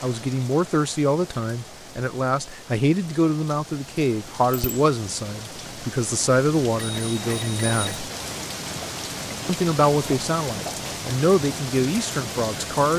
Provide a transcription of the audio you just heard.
I was getting more thirsty all the time, and at last I hated to go to the mouth of the cave, hot as it was inside, because the sight of the water nearly drove me mad. Something about what they sound like. I know they can give eastern frogs cars